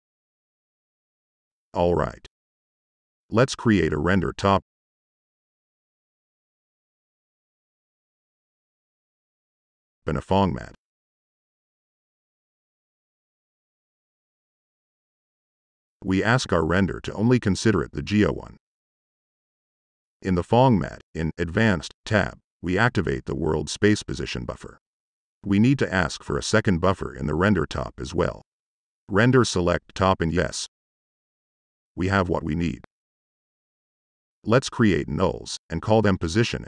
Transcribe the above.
Alright. Let's create a render top. And a format. We ask our render to only consider it the Geo one. In the format, in Advanced tab, we activate the World Space Position buffer. We need to ask for a second buffer in the render top as well. Render select top and yes. We have what we need. Let's create nulls and call them position